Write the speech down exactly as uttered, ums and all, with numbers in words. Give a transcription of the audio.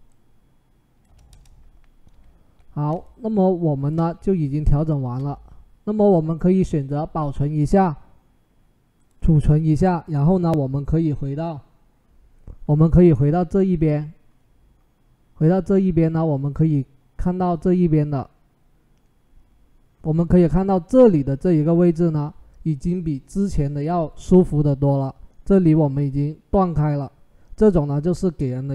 好，那么我们呢就已经调整完了。那么我们可以选择保存一下，储存一下，然后呢，我们可以回到，我们可以回到这一边，回到这一边呢，我们可以看到这一边的，我们可以看到这里的这一个位置呢，已经比之前的要舒服的多了。这里我们已经断开了，这种呢就是给人的